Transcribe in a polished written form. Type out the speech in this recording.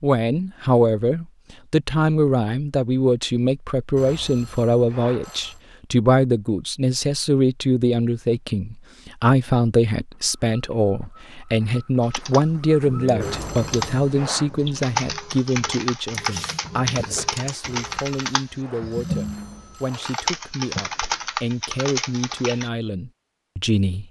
When, however, the time arrived that we were to make preparation for our voyage, to buy the goods necessary to the undertaking, I found they had spent all, and had not 1 dirham left of the 1,000 sequins I had given to each of them. I had scarcely fallen into the water when she took me up and carried me to an island. Genie.